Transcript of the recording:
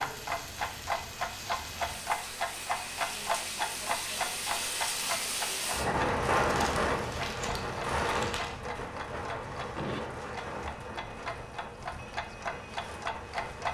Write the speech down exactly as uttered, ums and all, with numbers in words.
(no speech)